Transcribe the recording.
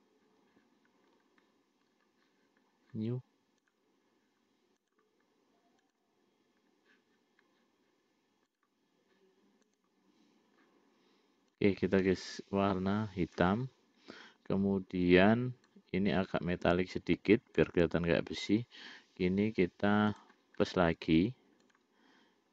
new Oke, kita guys warna hitam. Kemudian ini agak metalik sedikit biar kelihatan kayak besi. Ini kita plus lagi.